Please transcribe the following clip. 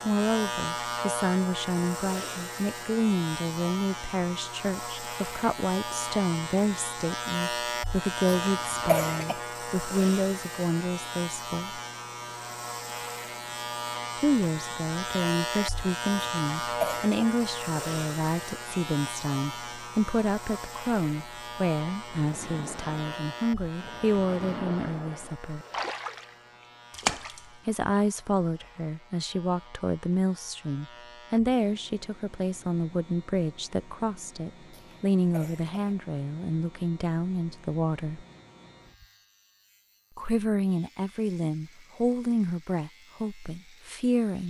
Moreover, the sun was shining brightly, and it gleamed over a new parish church of cut white stone, very stately, with a gilded spire, with windows of wondrous lacework. 2 years ago, during the first week in June, an English traveller arrived at Siebenstein and put up at the Krone, where, as he was tired and hungry, he ordered an early supper. His eyes followed her as she walked toward the mill stream, and there she took her place on the wooden bridge that crossed it, leaning over the handrail and looking down into the water. Quivering in every limb, holding her breath, hoping, fearing,